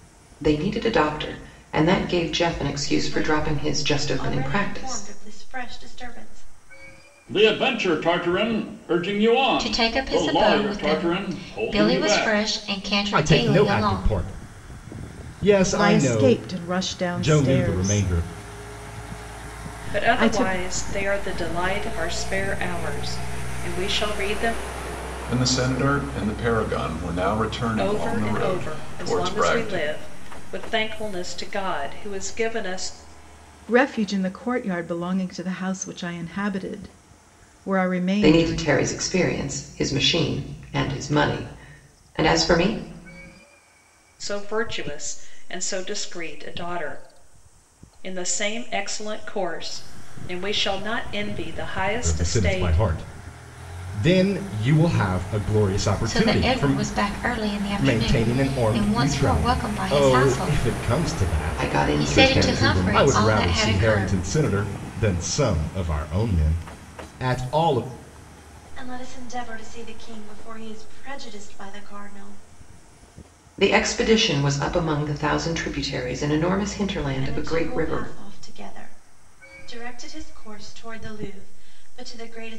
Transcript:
They needed a doctor, and that gave Jeff an excuse for dropping his just-opening practice. Of this fresh disturbance. The adventure, Tartarin, urging you on. To take up his abode with them. Billy was fresh and cantered daily along. Yes, I know. I escaped and rushed downstairs. Joe knew the remainder. But otherwise, they are the delight of our spare hours, and we shall read them. And the Senator and the Paragon were now returning on the road as long as we live, with thankfulness to God, who has given us refuge in the courtyard belonging to the house which I inhabited, where I remained. They needed Terry's experience, his machine, and his money. And as for me? So virtuous and so discreet a daughter, in the same excellent course, and we shall not envy the highest estate. My heart. Then you will have a glorious opportunity. So that Edward was back early in the afternoon, maintaining an armed and once more welcomed by his household. If it comes to that, I got into Humphrey I would rather see Harrington Senator than some of our own men. At all of. And let us endeavor to see the king before he is prejudiced by the cardinal. The expedition was up among the 1,000 tributaries, an enormous hinterland of a great river. Off together, directed his course toward the Louvre, but to the greatest